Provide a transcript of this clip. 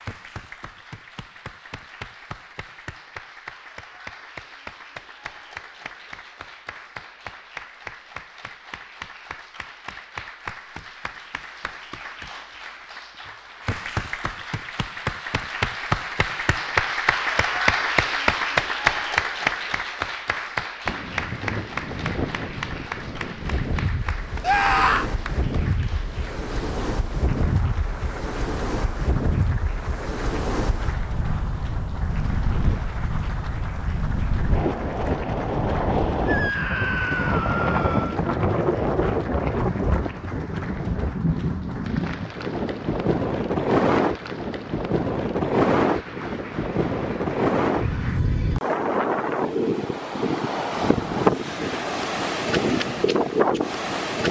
(no speech)